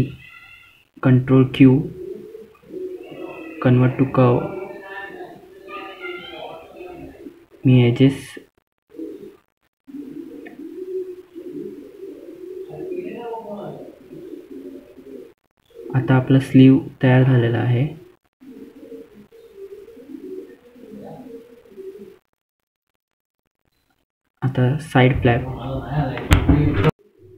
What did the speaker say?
Control Q, convert to curve, me edges, आता आपला sleeve तयार झालेला आहे. आता साइड फ्लॅप